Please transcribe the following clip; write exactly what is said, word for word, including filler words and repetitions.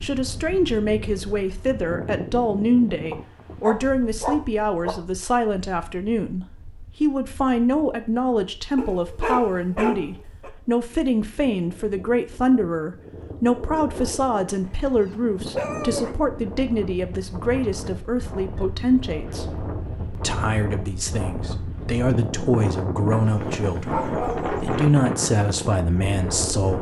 Should a stranger make his way thither at dull noonday, or during the sleepy hours of the silent afternoon, he would find no acknowledged temple of power and beauty, no fitting fane for the great thunderer, no proud facades and pillared roofs to support the dignity of this greatest of earthly potentates. Tired of these things. They are the toys of grown-up children. They do not satisfy the man's soul.